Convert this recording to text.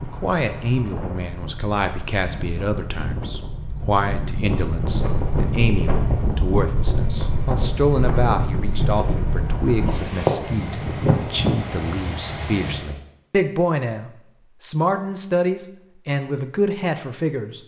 The quiet, amiable man was Calliope Catesby at other times, quiet to indolence and amiable to worthlessness. While strolling about he reached often for twigs of mesquite and chewed the leaves fiercely. Big boy now, smart in his studies and with a good head for figures.